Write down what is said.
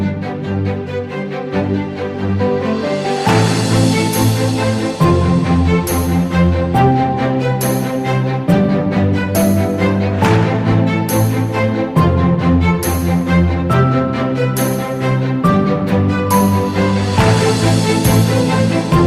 (no speech)